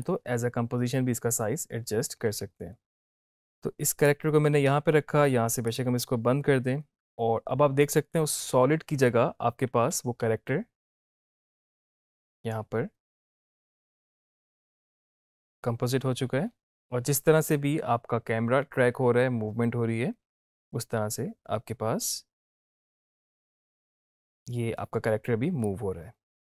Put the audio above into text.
तो as a composition भी इसका साइज़ एडजस्ट कर सकते हैं। तो इस कैरेक्टर को मैंने यहाँ पे रखा, यहाँ से बेशक हम इसको बंद कर दें और अब आप देख सकते हैं उस सॉलिड की जगह आपके पास वो कैरेक्टर यहाँ पर कंपोजिट हो चुका है। और जिस तरह से भी आपका कैमरा ट्रैक हो रहा है, मूवमेंट हो रही है, उस तरह से आपके पास ये आपका कैरेक्टर भी मूव हो रहा है।